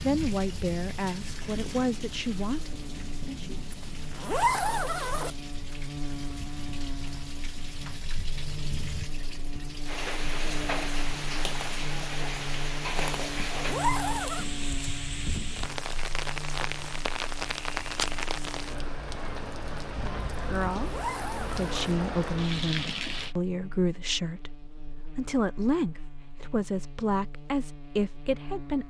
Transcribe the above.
Then White Bear asked what it was that she wanted, and she... "Girl," said she, opening the window. Earlier grew the shirt, until at length it was as black as if it had been